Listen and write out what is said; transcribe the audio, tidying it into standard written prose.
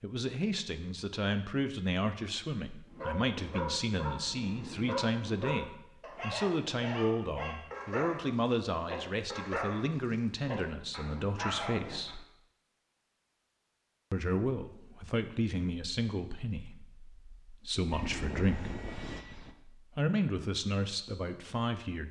It was at Hastings that I improved in the art of swimming. I might have been seen in the sea 3 times a day. And so the time rolled on. The worldly mother's eyes rested with a lingering tenderness on the daughter's face. But her will, without leaving me a single penny. So much for drink. I remained with this nurse about 5 years.